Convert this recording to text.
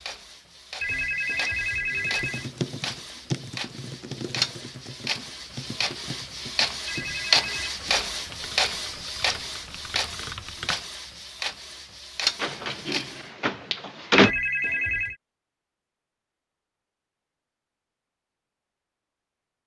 (no speech)